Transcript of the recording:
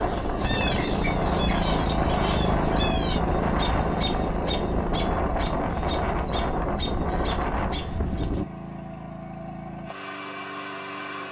(no speech)